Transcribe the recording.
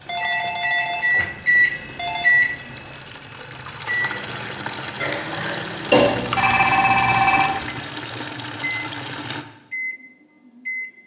(no speech)